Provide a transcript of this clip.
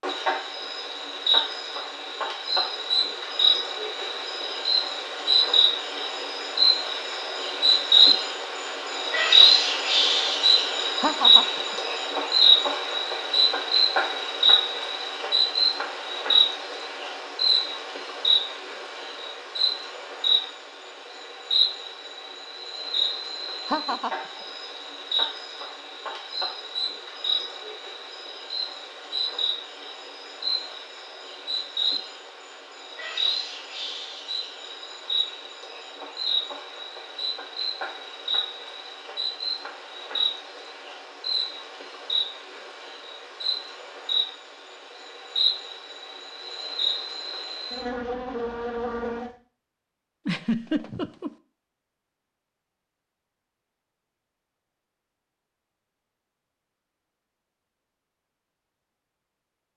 (no speech)